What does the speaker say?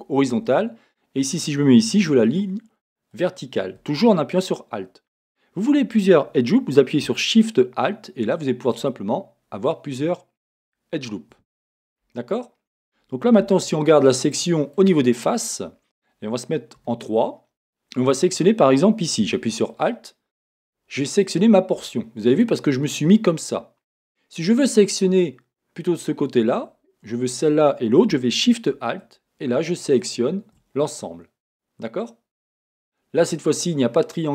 horizontale. Et ici, si je me mets ici, je veux la ligne verticale, toujours en appuyant sur Alt. Vous voulez plusieurs edge loops, vous appuyez sur Shift Alt, et là, vous allez pouvoir tout simplement avoir plusieurs edge loops. D'accord? Donc là, maintenant, si on regarde la section au niveau des faces, et on va se mettre en 3, on va sélectionner par exemple ici, j'appuie sur Alt, je vais sélectionner ma portion. Vous avez vu, parce que je me suis mis comme ça. Si je veux sélectionner plutôt de ce côté-là, je veux celle-là et l'autre, je vais Shift Alt, et là, je sélectionne l'ensemble. D'accord? Là, cette fois-ci, il n'y a pas de triangle